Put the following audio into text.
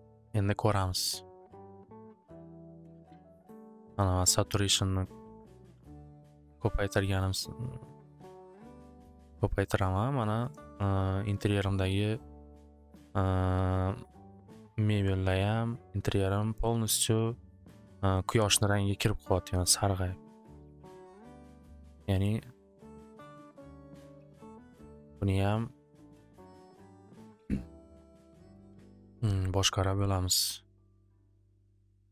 Енді көреміз. Ана saturation көпайтырамын. Ана интерьерімдегі мебелдайым, интерьерім полностью құяшны рәңге кіріп қоғат, yani сарғайып. Yani buniyam boshqara bo'lamiz.